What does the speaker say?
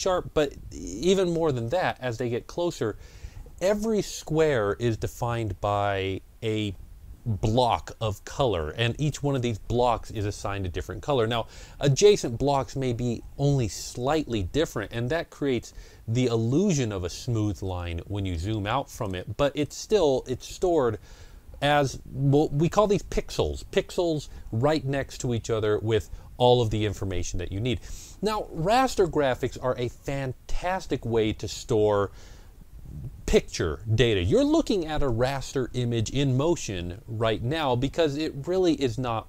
sharp, but even more than that, as they get closer, every square is defined by a block of color, and each one of these blocks is assigned a different color. Now, adjacent blocks may be only slightly different, and that creates the illusion of a smooth line when you zoom out from it, but it's stored as, well, we call these pixels right next to each other with all of the information that you need. Now, raster graphics are a fantastic way to store picture data. You're looking at a raster image in motion right now because it really is not